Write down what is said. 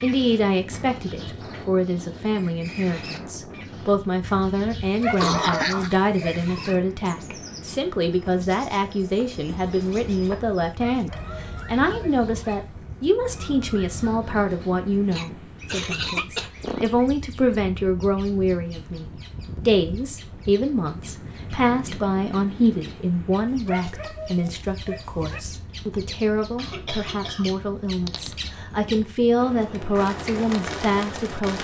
Indeed, I expected it, for it is a family inheritance. Both my father and grandfather died of it in a third attack, simply because that accusation had been written with the left hand. And I have noticed that you must teach me a small part of what you know, said Ventris, if only to prevent your growing weary of me. Days, even months, passed by unheeded in one rapid and instructive course. With a terrible, perhaps mortal illness, I can feel that the paroxysm is fast approaching.